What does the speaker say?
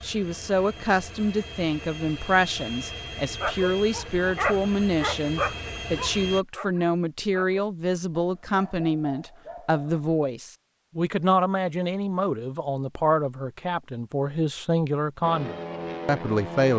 She was so accustomed to think of impressions as purely spiritual monitions that she looked for no material, visible accompaniment of the voice. We could not imagine any motive on the part of her captain for his singular conduct. Rapidly failing